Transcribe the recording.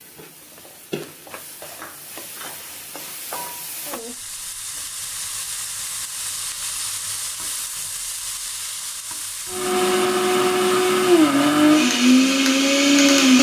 (no speech)